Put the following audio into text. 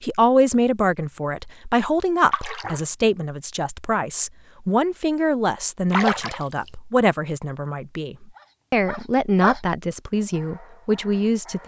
He always made a bargain for it by holding up, as a statement of its just price, 1 finger less than the merchant held up, whatever his number might be. Let not that displease you, which we use to